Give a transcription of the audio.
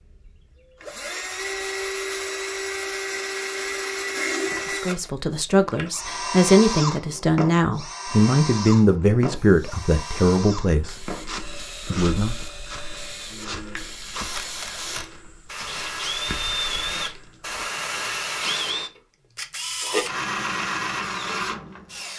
Disgraceful to the strugglers, as anything that is done now. He might have been the very spirit of that terrible place. It was not.